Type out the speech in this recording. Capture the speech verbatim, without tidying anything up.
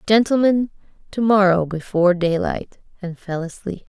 Gentlemen, tomorrow before daylight, and fell asleep.